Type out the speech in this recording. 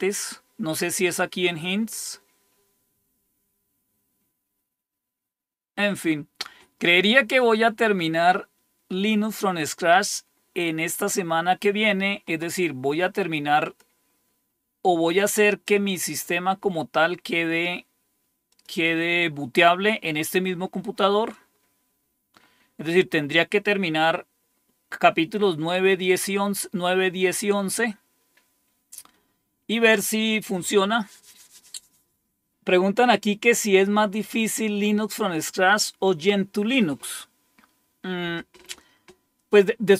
partes. No sé si es aquí en Hints. En fin, creería que voy a terminar Linux from Scratch en esta semana que viene. Es decir, voy a terminar o voy a hacer que mi sistema como tal quede booteable en este mismo computador. Es decir, tendría que terminar capítulos 9, 10 y 11 y ver si funciona. Preguntan aquí que si es más difícil Linux from Scratch o Gentoo Linux. Pues